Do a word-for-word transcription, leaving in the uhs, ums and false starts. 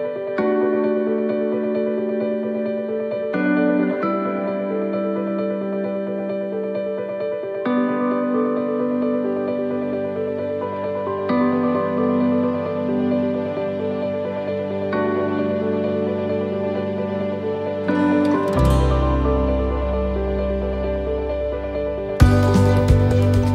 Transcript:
(no speech)